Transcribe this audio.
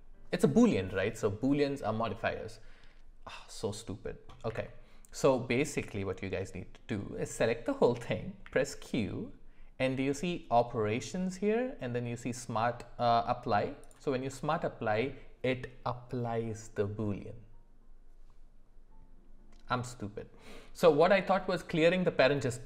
It's a Boolean, right? So Booleans are modifiers. Oh, so stupid. Okay. So basically what you guys need to do is select the whole thing, press Q, and do you see operations here? And then you see smart apply. So when you smart apply, it applies the Boolean. I'm stupid. So what I thought was clearing the parent just